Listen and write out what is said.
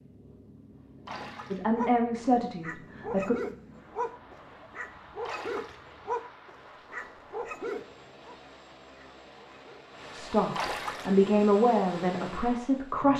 with unerring certitude that could... stopped and became aware of an oppressive, crushing